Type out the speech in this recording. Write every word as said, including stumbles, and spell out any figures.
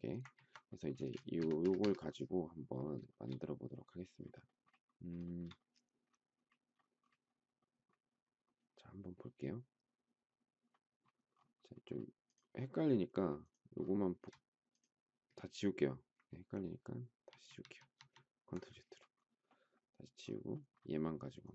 쉽게. 그래서 이제 요, 요걸 가지고 한번 만들어 보도록 하겠습니다. 음, 자, 한번 볼게요. 자, 좀 헷갈리니까 요거만 다 지울게요. 네, 헷갈리니까 다시 지울게요. 컨트롤 Z로 다시 지우고 얘만 가지고